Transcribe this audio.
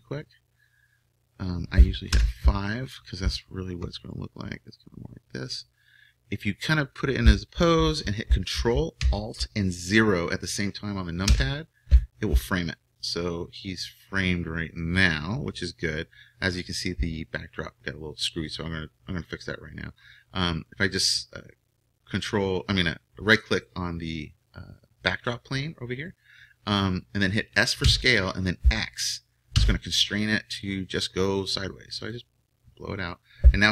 quick. I usually have 5 because that's really what it's going to look like. It's going to look like this. If you kind of put it in as a pose and hit Control, Alt, and 0 at the same time on the numpad, it will frame it. So he's framed right now, which is good. As you can see, the backdrop got a little screwy, so I'm gonna fix that right now. If I just right-click on the backdrop plane over here, and then hit S for scale, and then X. It's going to constrain it to just go sideways. So I just blow it out, and now